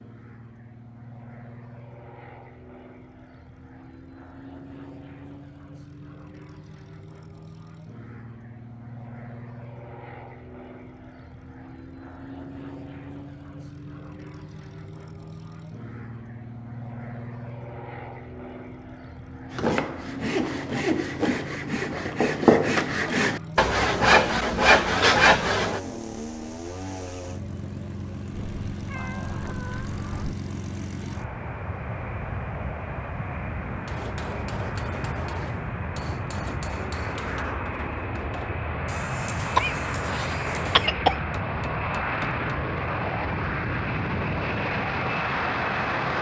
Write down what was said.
(no speech)